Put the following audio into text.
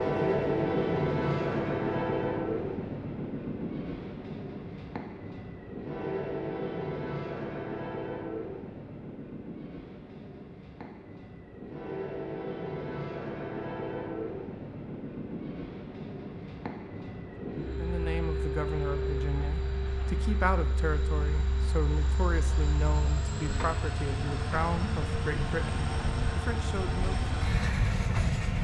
Governor of Virginia, to keep out of territory so notoriously known to be property of the Crown of Great Britain, the French showed no